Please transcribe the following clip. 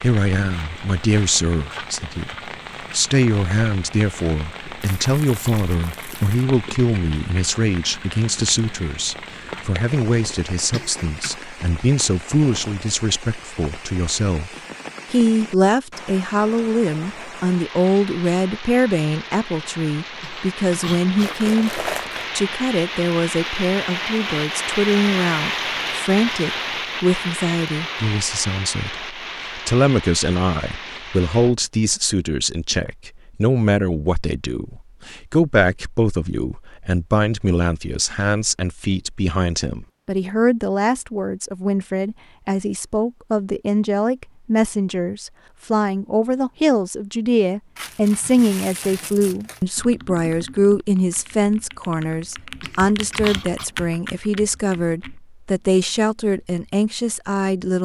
"Here I am, my dear sir," said he. "Stay your hand, therefore, and tell your father, or he will kill me in his rage against the suitors, for having wasted his substance and been so foolishly disrespectful to yourself." He left a hollow limb on the old red pearmain apple tree, because when he came to cut it, there was a pair of bluebirds twittering around, frantic with anxiety. Ulysses answered, "Telemachus and I will hold these suitors in check, no matter what they do. Go back, both of you, and bind Melanthius' hands and feet behind him." But he heard the last words of Winfried as he spoke of the angelic messengers flying over the hills of Judea and singing as they flew. Sweetbriars grew in his fence corners, undisturbed that spring, if he discovered that they sheltered an anxious-eyed little